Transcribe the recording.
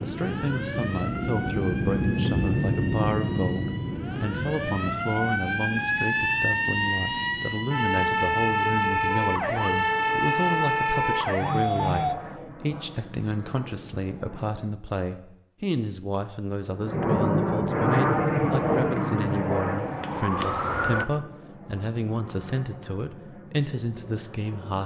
A straight beam of sunlight fell through a broken shutter like a bar of gold, and fell upon the floor in a long streak of dazzling light that illuminated the whole room with a yellow glow. It was all like a puppet show of real life, each acting unconsciously a part in the play. He and his wife and those others dwell in the vaults beneath, like rabbits in any warren, friendless to temper, and having once assented to it, entered into the scheme heartily.